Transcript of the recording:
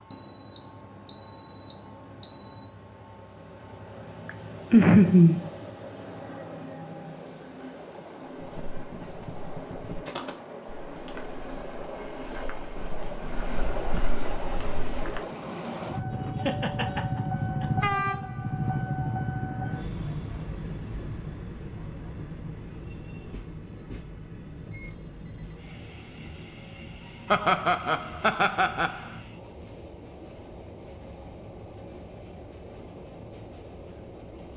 (no speech)